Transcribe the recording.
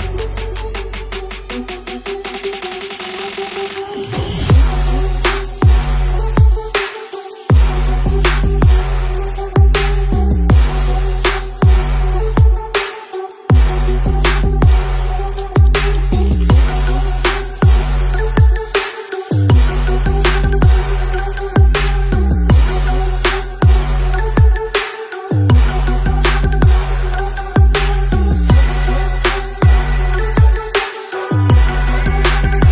(no speech)